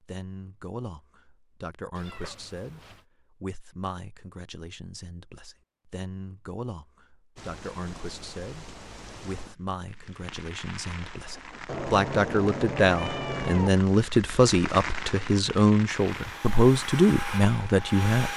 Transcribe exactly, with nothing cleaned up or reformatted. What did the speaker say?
Then go along, Doctor Arnquist said, with my congratulations and blessing. Then go along, Doctor Arnquist said, with my congratulations and blessing. Black Doctor looked at Dal, and then lifted Fuzzy up to his own shoulder. Propose to do, now that you have.